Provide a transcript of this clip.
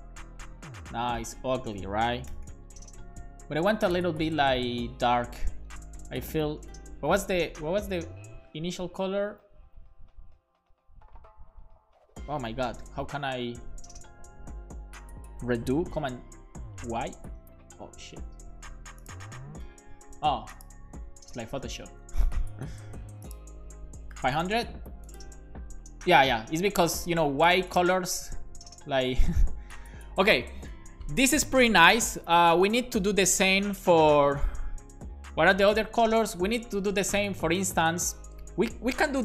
Nah, it's ugly, right? But I want a little bit like dark. I feel. What was the initial color? Oh my god! How can I redo? Command Y? Oh shit! Oh, it's like Photoshop. 500? Yeah. It's because, you know, white colors, like. Okay, this is pretty nice. We need to do the same for. What are the other colors? We need to do the same. For instance, we can do